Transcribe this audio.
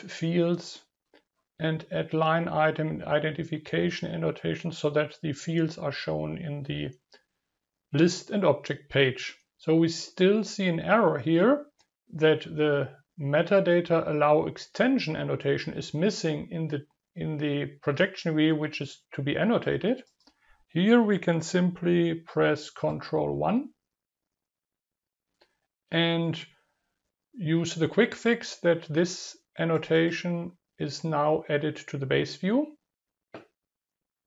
fields and add line item identification annotation so that the fields are shown in the list and object page. So we still see an error here that the metadata allow extension annotation is missing in the projection view, which is to be annotated. Here we can simply press Ctrl+1 and use the quick fix that this annotation is now added to the base view.